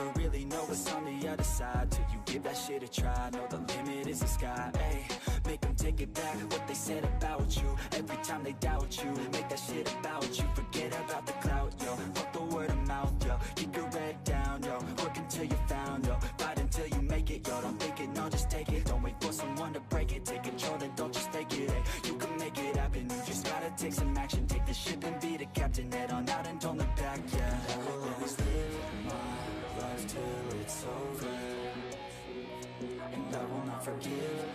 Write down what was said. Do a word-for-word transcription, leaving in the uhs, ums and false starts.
never really know what's on the other side till you give that shit a try. Know the limit is the sky, ayy. Make them take it back, what they said about you. Every time they doubt you, make that shit about you. Forget about the clout, yo, fuck the word of mouth, yo. Keep your head down, yo, work until you're found, yo. Fight until you make it, yo, don't think it, no, just take it. Don't wait for someone to break it, take control, then don't just take it, ayy. You can make it happen, you just gotta take some action. Take the ship and be the captain, head on out and don't look back, yeah. I will always live my life till it's over, and I will not forgive